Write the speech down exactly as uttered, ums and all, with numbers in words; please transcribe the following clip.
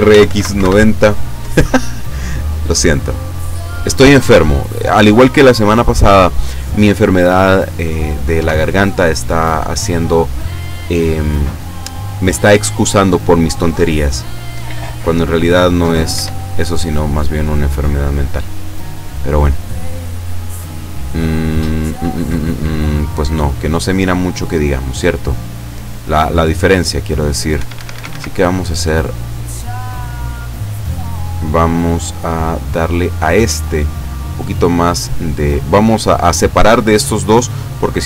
R X noventa. Lo siento. Estoy enfermo. Al igual que la semana pasada, mi enfermedad eh, de la garganta está haciendo... Eh, me está excusando por mis tonterías. Cuando en realidad no es eso, sino más bien una enfermedad mental. Pero bueno. Mm, mm, mm, mm, pues no, que no se mira mucho que digamos, ¿cierto? La, la diferencia, quiero decir. Así que vamos a hacer... Vamos a darle a este un poquito más de... Vamos a, a separar de estos dos, porque